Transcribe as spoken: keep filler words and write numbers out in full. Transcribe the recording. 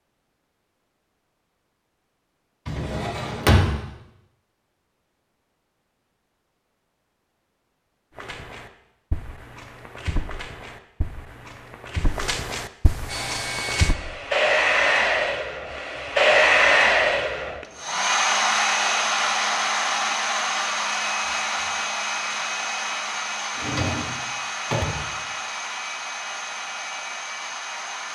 (no speech)